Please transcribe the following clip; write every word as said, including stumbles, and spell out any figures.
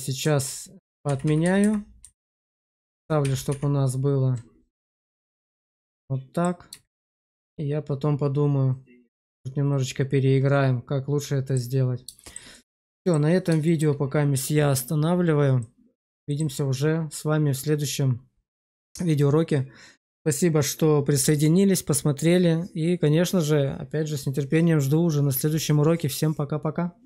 Сейчас отменяю. Ставлю, чтобы у нас было вот так. И я потом подумаю, немножечко переиграем, как лучше это сделать. Все, на этом видео пока я останавливаю. Увидимся уже с вами в следующем видеоуроке. Спасибо, что присоединились, посмотрели. И, конечно же, опять же, с нетерпением жду уже на следующем уроке. Всем пока-пока.